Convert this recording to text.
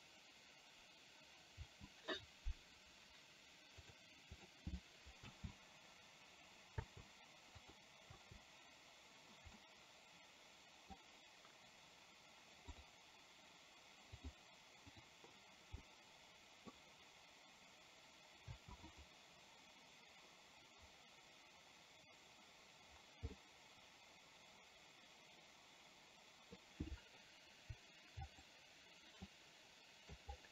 (no speech)